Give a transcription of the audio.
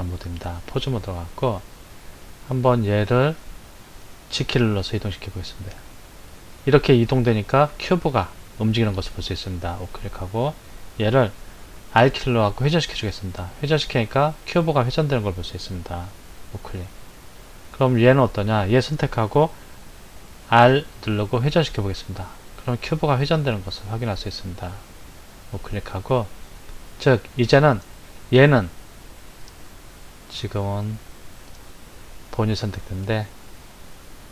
모드입니다. 포즈 모드 들어갔고, 한번 얘를 G키를 눌러서 이동시켜 보겠습니다. 이렇게 이동되니까 큐브가 움직이는 것을 볼 수 있습니다. 우클릭하고 얘를 R키를 눌러서 회전시켜 주겠습니다. 회전시키니까 큐브가 회전되는 걸 볼 수 있습니다. 우클릭. 그럼 얘는 어떠냐? 얘 선택하고 R 누르고 회전시켜 보겠습니다. 그럼 큐브가 회전되는 것을 확인할 수 있습니다. 우클릭하고, 즉 이제는 얘는 지금은 본이 선택된데